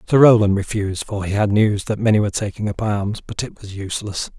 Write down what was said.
Sir Rowland refused, for he had news that many were taking up arms, but it was useless.